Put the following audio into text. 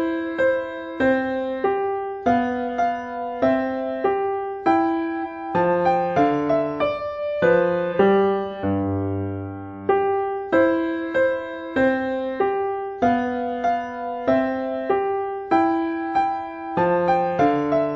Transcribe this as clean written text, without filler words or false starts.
(no speech)